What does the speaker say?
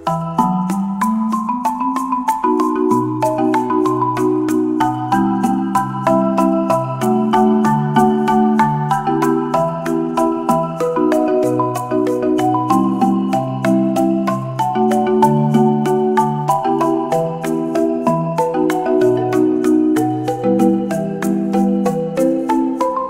(no speech)